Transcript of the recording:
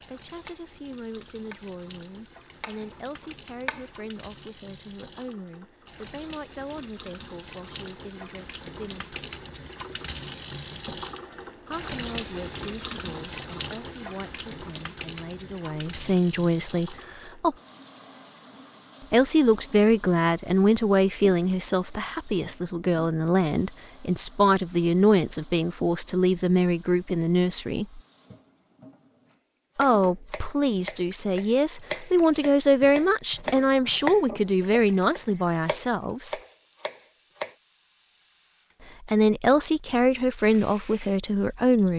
They chatted a few moments in the drawing room, and then Elsie carried her friend off with her to her own room, that they might go on with their talk while she was getting dressed for dinner. Half an hour's work finished it all, and Elsie wiped her pen and laid it away, saying joyously, "Oh!" Elsie looked very glad, and went away feeling herself the happiest little girl in the land, in spite of the annoyance of being forced to leave the merry group in the nursery. "Oh, please do say yes. We want to go so very much, and I am sure we could do very nicely by ourselves." And then Elsie carried her friend off with her to her own room.